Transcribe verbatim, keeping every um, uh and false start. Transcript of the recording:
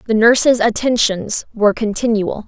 The nurse's attentions were continual.